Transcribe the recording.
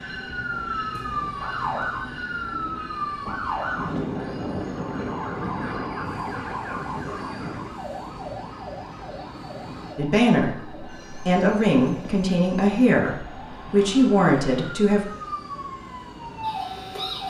A banner and a ring containing a hair, which he warranted to have